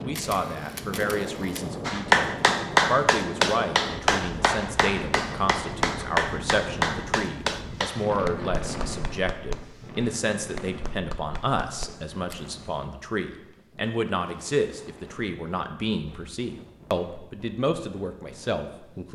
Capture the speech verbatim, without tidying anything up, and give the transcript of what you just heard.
We saw that, for various reasons of detail, Berkeley was right in treating the sense data that constitutes our perception of the tree as more or less subjective, in the sense that they depend upon us as much as upon the tree, and would not exist if the tree were not being perceived. Oh, but did most of the work myself, including